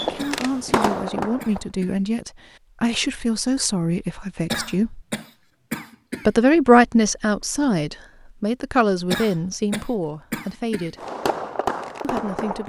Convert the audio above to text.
That answer you as you want me to do, and yet I should feel so sorry if I vexed you. But the very brightness outside made the colours within seem poor and faded. You had nothing to